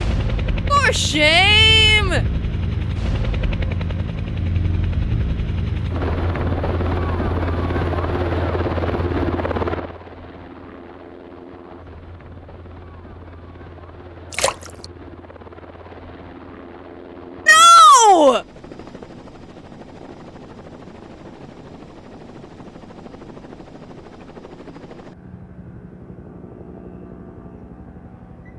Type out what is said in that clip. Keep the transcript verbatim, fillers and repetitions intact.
For shame! No!